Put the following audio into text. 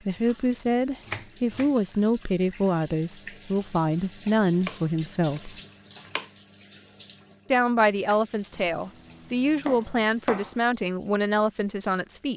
The Hoopoe said, "If who has no pity for others will find none for himself." Down by the elephant's tail. The usual plan for dismounting when an elephant is on its feet.